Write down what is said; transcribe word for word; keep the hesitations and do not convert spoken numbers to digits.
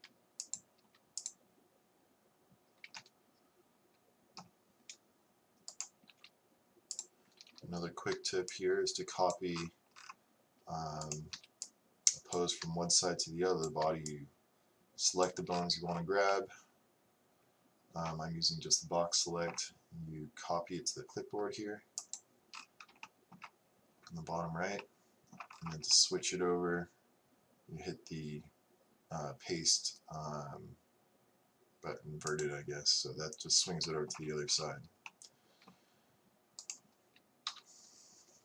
Another quick tip here is to copy um, a pose from one side to the other of the body. You select the bones you want to grab. Um, I'm using just the box select. You copy it to the clipboard here on the bottom right, and then to switch it over, you hit the uh, paste um, but inverted, I guess, so that just swings it over to the other side.